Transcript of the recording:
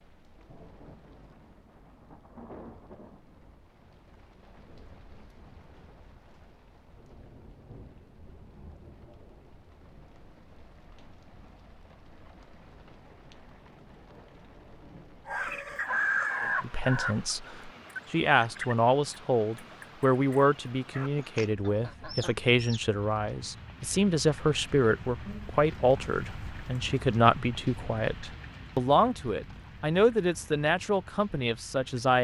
Repentance, she asked when all was told, where we were to be communicated with if occasion should arise. It seemed as if her spirit were quite altered, and she could not be too quiet. I belong to it. I know that it's the natural company of such as I